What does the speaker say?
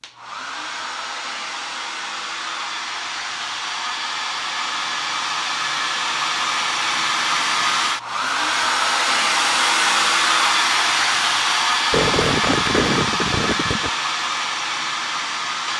(no speech)